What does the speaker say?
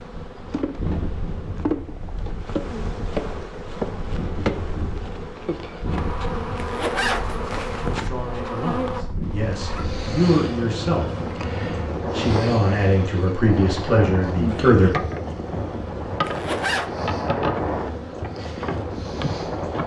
Yes, you yourself, she went on, adding to her previous pleasure the further